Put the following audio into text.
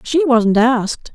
She wasn't asked.